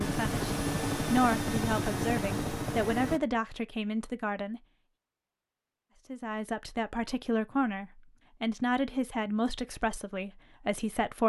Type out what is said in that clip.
such, nor could he help observing that whenever the doctor came into the garden, he cast his eyes up to that particular corner, and nodded his head most expressively as he set forth